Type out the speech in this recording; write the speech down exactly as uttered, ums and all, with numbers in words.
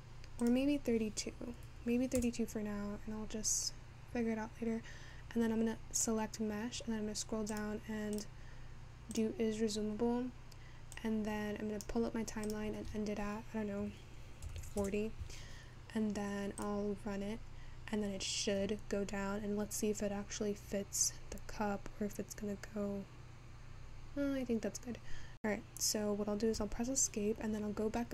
Or maybe thirty-two. Maybe thirty-two for now, and I'll just figure it out later. And then I'm going to select mesh, and then I'm going to scroll down and do is resumable. And then I'm going to pull up my timeline and end it at, I don't know, forty. And then I'll run it, and then it should go down. And let's see if it actually fits the cup, or if it's going to go... Oh, I think that's good. Alright, so what I'll do is I'll press escape, and then I'll go back